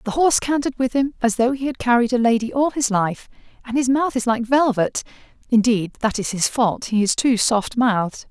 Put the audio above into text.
The horse cantered with him as though he had carried a lady all his life, and his mouth is like velvet. Indeed, that is his fault, he is too soft-mouthed.